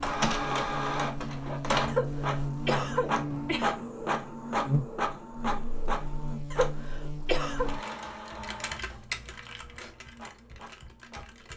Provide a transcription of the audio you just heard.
(no speech)